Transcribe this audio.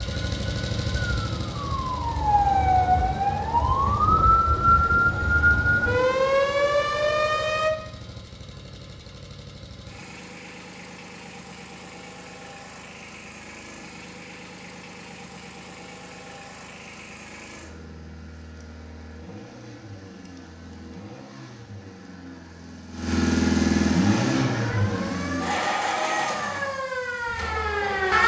(no speech)